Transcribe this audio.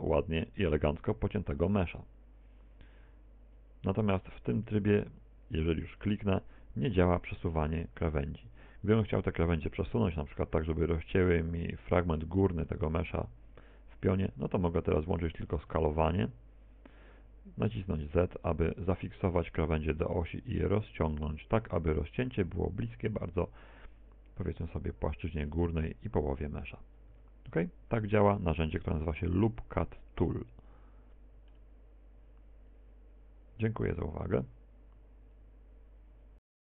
ładnie i elegancko pociętego mesza. Natomiast w tym trybie, jeżeli już kliknę, nie działa przesuwanie krawędzi. Gdybym chciał te krawędzie przesunąć, na przykład tak, żeby rozcięły mi fragment górny tego mesza w pionie, no to mogę teraz włączyć tylko skalowanie, nacisnąć Z, aby zafiksować krawędzie do osi i je rozciągnąć, tak aby rozcięcie było bliskie bardzo, powiedzmy sobie, płaszczyźnie górnej i połowie mesza. OK? Tak działa narzędzie, które nazywa się Loop Cut Tool. Dziękuję za uwagę.